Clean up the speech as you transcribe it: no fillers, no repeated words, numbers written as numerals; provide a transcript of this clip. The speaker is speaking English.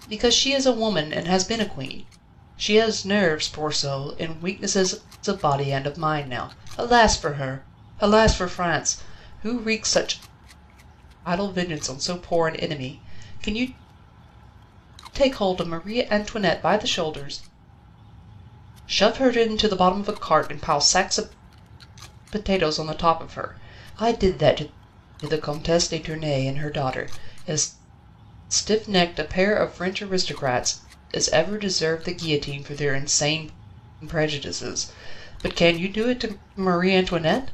Because she is a woman and has been a queen. She has nerves, poor soul, and weaknesses of body and of mind now. Alas for her! Alas for France, who wreaks such idle vengeance on so poor an enemy! Can you take hold of Marie Antoinette by the shoulders, shove her into the bottom of a cart, and pile sacks of potatoes on the top of her? I did that to the Comtesse de Tournay and her daughter, as stiff-necked a pair of French aristocrats as ever deserved the guillotine for their insane prejudices. But can you do it to Marie Antoinette?